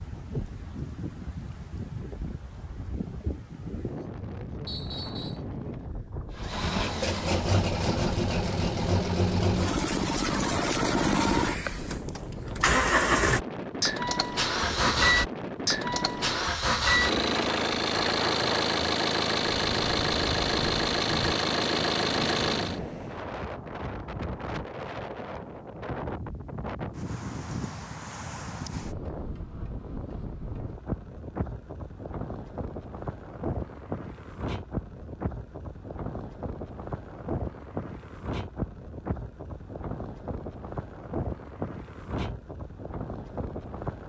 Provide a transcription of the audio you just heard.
(no speech)